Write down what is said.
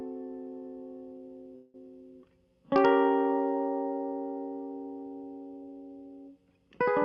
(no speech)